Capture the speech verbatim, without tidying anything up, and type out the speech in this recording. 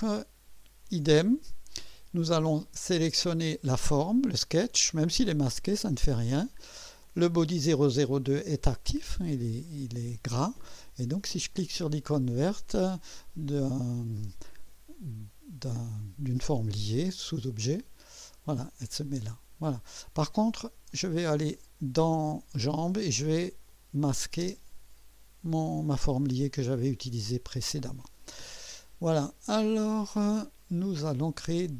idem, nous allons sélectionner la forme, le sketch, même s'il est masqué, ça ne fait rien. Le body zéro zéro deux est actif, il est, il est gras, et donc si je clique sur l'icône verte d'une forme liée, sous objet, voilà, elle se met là. Voilà. Par contre, je vais aller dans jambes et je vais masquer mon, ma forme liée que j'avais utilisée précédemment. Voilà, alors nous allons créer